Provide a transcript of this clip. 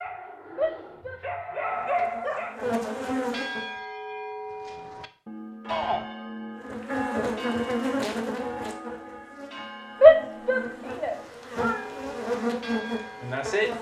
And that's it.